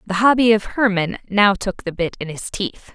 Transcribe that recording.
The hobby of Herman now took the bit in his teeth.